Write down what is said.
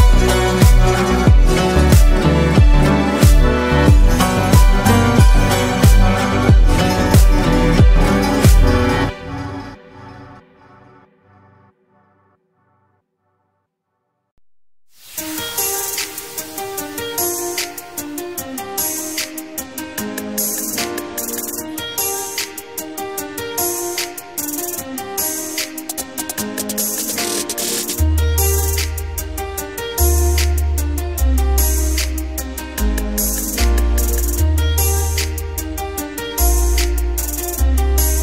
(no speech)